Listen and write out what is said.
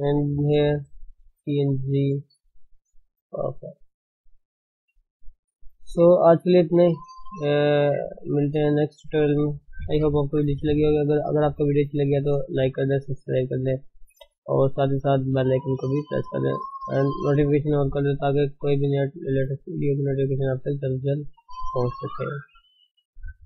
and here png. Okay, so आज के लिए इतने मिलते हैं नेक्स्ट ट्यूटोरियल में। आई होप आपको वीडियो अच्छी लगी होगी। अगर आपका वीडियो अच्छा लगे तो लाइक कर दें, सब्सक्राइब कर दें और साथ ही साथ बेल आइकन को भी प्रेस कर दें एंड नोटिफिकेशन ऑन कर दें ताकि कोई भी नया लेटेस्ट वीडियो की नोटिफिकेशन आप तक जल्द पहुँच सके।